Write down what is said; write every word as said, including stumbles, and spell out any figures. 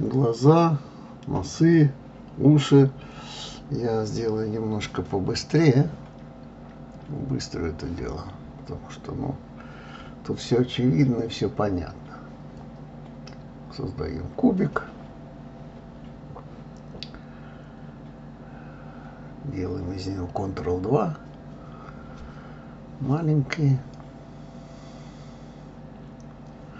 глаза, носы, уши. Я сделаю немножко побыстрее. Быстро это дело, потому что, ну, тут все очевидно и все понятно. Создаем кубик. Делаем из него контрол два. Маленький.